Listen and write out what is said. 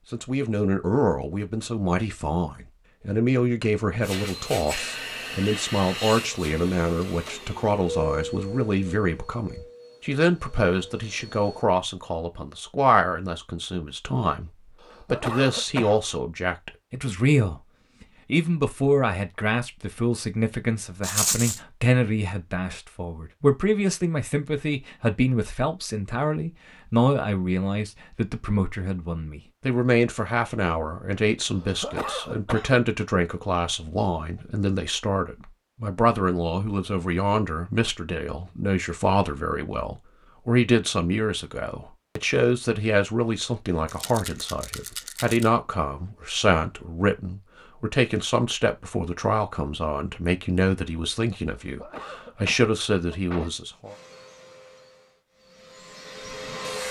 Since we have known an Earl, we have been so mighty fine." And Amelia gave her head a little toss, and then smiled archly in a manner which, to Cradell's eyes, was really very becoming. She then proposed that he should go across and call upon the squire, and thus consume his time. But to this he also objected. It was real. Even before I had grasped the full significance of the happening, Kennedy had dashed forward. Where previously my sympathy had been with Phelps entirely, now I realized that the promoter had won me. They remained for half an hour and ate some biscuits and pretended to drink a glass of wine, and then they started. My brother-in-law, who lives over yonder, Mr. Dale, knows your father very well, or he did some years ago. It shows that he has really something like a heart inside him. Had he not come, or sent, or written, or taken some step before the trial comes on to make you know that he was thinking of you, I should have said that he was as hard.